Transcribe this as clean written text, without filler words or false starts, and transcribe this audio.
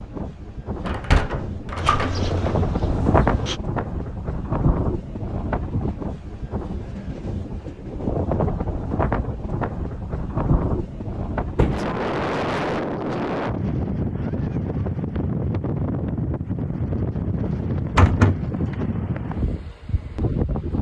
(no speech)